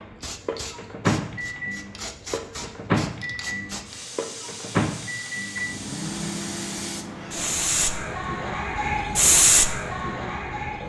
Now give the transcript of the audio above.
(no speech)